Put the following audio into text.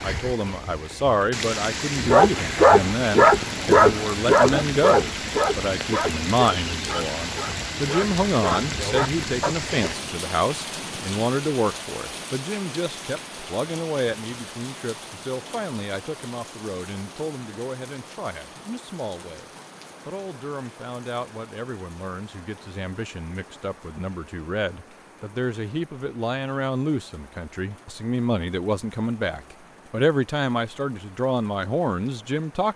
I told them I was sorry, but I couldn't do anything, and then they were letting men go. But I keep them in mind, and so on. But Jim hung on, said he'd taken a fancy to the house, and wanted to work for it. But Jim just kept plugging away at me between trips until finally I took him off the road and told him to go ahead and try it, in a small way. But old Durham found out what everyone learns who gets his ambition mixed up with number 2 red, that there's a heap of it lying around loose in the country, costing me money that wasn't coming back. But every time I started to draw on my horns, Jim talked